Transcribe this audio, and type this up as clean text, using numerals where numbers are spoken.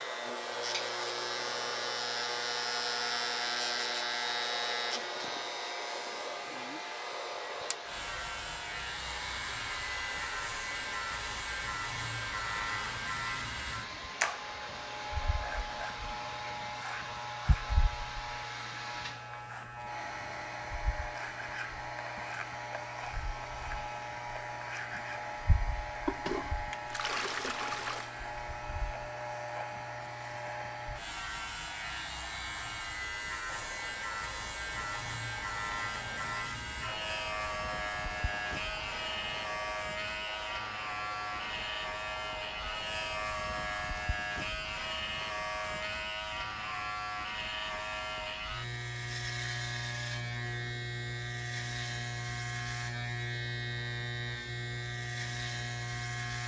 (no speech)